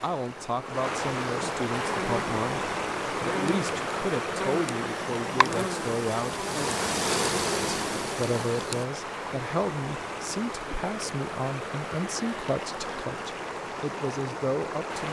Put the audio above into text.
I will talk about some of your students in part 1, but at least you could have told me before you gave that story out. Whatever it was that held me seemed to pass me on from unseen clutch to clutch. It was as though up to